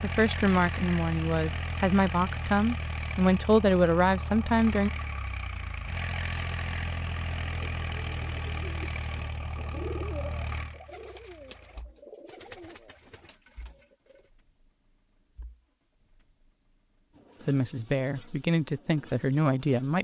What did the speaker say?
Her first remark in the morning was, "Has my box come?" And when told that it would arrive sometime during said Mrs. Bear, beginning to think that her new idea might